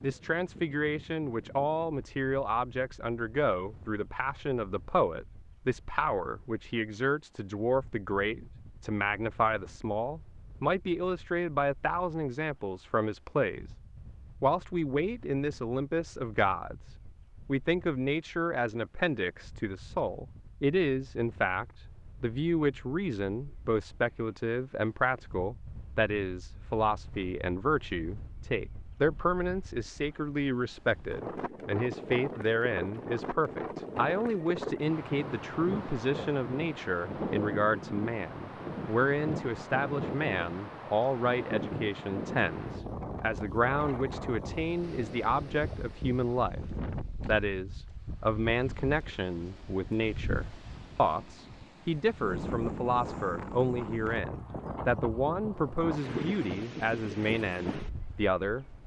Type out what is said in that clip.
This transfiguration which all material objects undergo through the passion of the poet, this power which he exerts to dwarf the great, to magnify the small, might be illustrated by 1,000 examples from his plays. Whilst we wait in this Olympus of gods, we think of nature as an appendix to the soul. It is, in fact, the view which reason, both speculative and practical, that is, philosophy and virtue, take. Their permanence is sacredly respected, and his faith therein is perfect. I only wish to indicate the true position of nature in regard to man, wherein to establish man all right education tends, as the ground which to attain is the object of human life, that is, of man's connection with nature. Thoughts, he differs from the philosopher only herein, that the one proposes beauty as his main end, the other